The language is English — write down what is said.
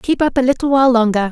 Keep up a little while longer.